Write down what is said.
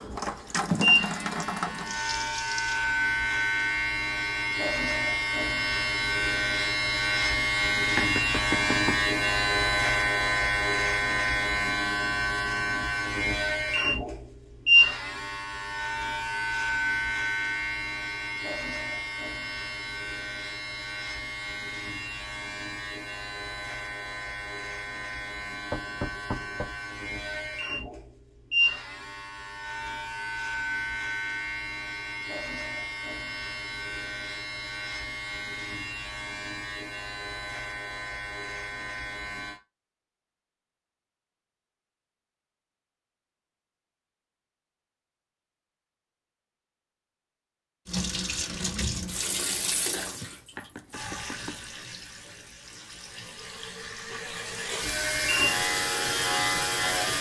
(no speech)